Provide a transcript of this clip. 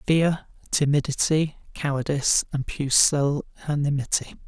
fear, timidity, cowardice and pusillanimity.